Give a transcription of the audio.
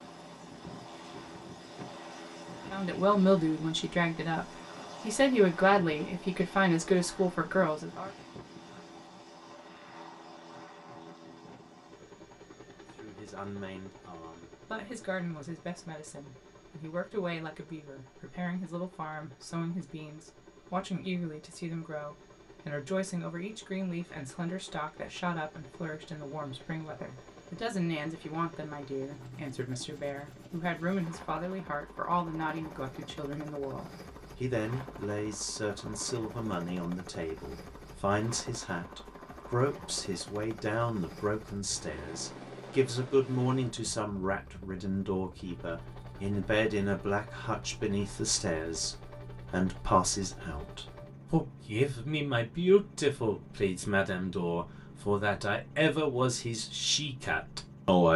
Found it well mildewed when she dragged it up. He said he would gladly if he could find as good a school for girls as ours. Through his unmaned arm. But his garden was his best medicine, and he worked away like a beaver, preparing his little farm, sowing his beans, watching eagerly to see them grow, and rejoicing over each green leaf and slender stalk that shot up and flourished in the warm spring weather. "A dozen Nans if you want them, my dear," answered Mr. Bear, who had room in his fatherly heart for all the naughty, neglected children in the world. He then lays certain silver money on the table, finds his hat, gropes his way down the broken stairs, gives a good morning to some rat-ridden doorkeeper in bed in a black hutch beneath the stairs, and passes out. "Forgive me, my beautiful, pleads Madame Dor, for that I ever was his she-cat." "Oh,